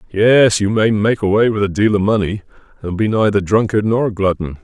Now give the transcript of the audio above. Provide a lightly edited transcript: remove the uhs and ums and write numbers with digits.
Yes, you may make away with a deal of money, and be neither drunkard nor glutton.